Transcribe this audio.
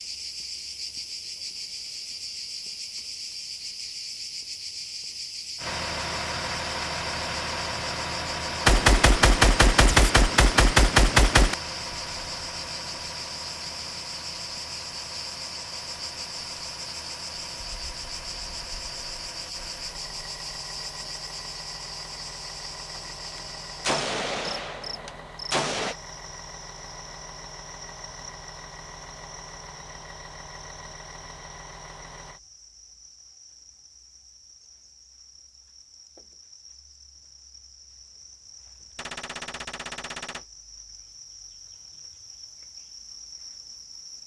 (no speech)